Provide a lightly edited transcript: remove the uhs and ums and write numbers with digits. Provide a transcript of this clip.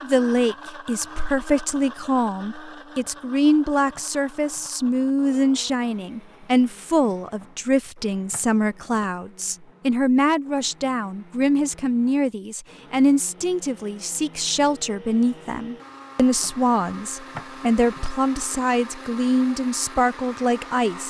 The lake is perfectly calm, its green-black surface smooth and shining, and full of drifting summer clouds. In her mad rush down, Grim has come near these and instinctively seeks shelter beneath them. And the swans, and their plump sides gleamed and sparkled like ice